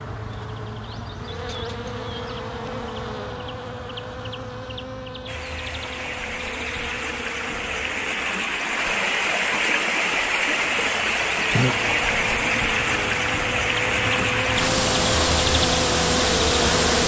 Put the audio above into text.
(no speech)